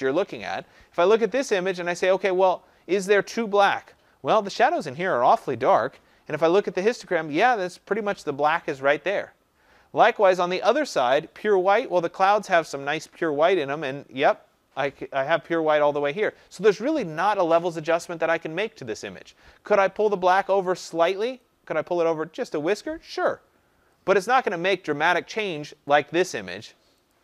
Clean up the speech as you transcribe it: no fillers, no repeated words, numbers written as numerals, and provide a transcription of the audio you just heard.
you're looking at. If I look at this image and I say, okay, well, is there true black? Well, the shadows in here are awfully dark. And if I look at the histogram, yeah, that's pretty much the black is right there. Likewise, on the other side, pure white, well, the clouds have some nice pure white in them, and yep, I have pure white all the way here. So there's really not a levels adjustment that I can make to this image. Could I pull the black over slightly? Could I pull it over just a whisker? Sure. But it's not going to make dramatic change like this image.